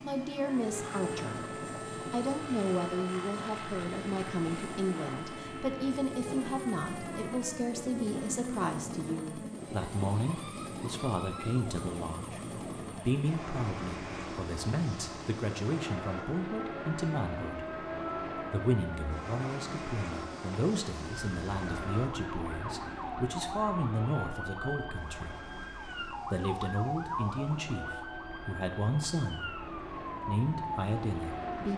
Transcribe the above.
My dear Miss Archer, I don't know whether you will have heard of my coming to England, but even if you have not, it will scarcely be a surprise to you. That morning, his father came to the lodge, beaming proudly, for this meant the graduation from boyhood into manhood, the winning of a honours diploma. In those days, in the land of the Ojibways, which is far in the north of the cold country, there lived an old Indian chief who had one son, named Iadilla. Be